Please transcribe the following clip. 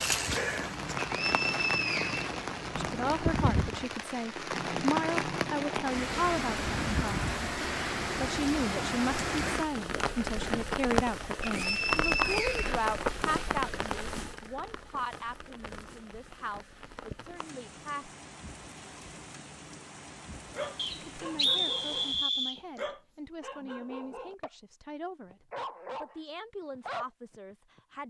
She put all her heart that she could say, "Tomorrow I will tell you all about Captain Carr." But she knew that she must keep silent until she had carried out her plan. The cooling drought cast out you one hot afternoon in this house would certainly pass. It's in my hair close on top of my head, and twist one of your mammy's handkerchiefs tight over it. But the ambulance officers had